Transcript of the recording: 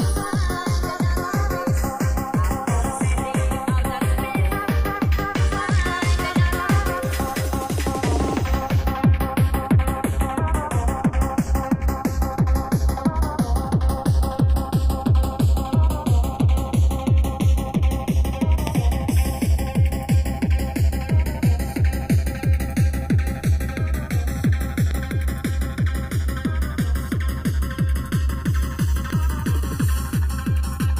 (no speech)